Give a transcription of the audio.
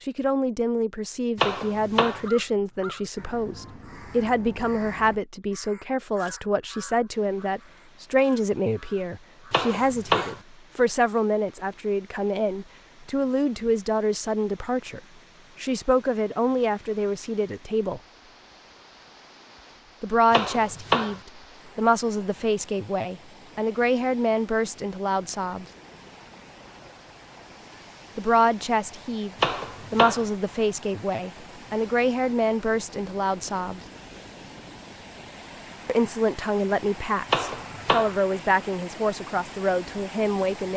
She could only dimly perceive that he had more traditions than she supposed. It had become her habit to be so careful as to what she said to him that, strange as it may appear, she hesitated, for several minutes after he had come in, to allude to his daughter's sudden departure. She spoke of it only after they were seated at table. The broad chest heaved, the muscles of the face gave way, and the gray-haired man burst into loud sobs. The broad chest heaved, the muscles of the face gave way, and the gray-haired man burst into loud sobs. Your insolent tongue and let me pass. Tolliver was backing his horse across the road to him, Wake, and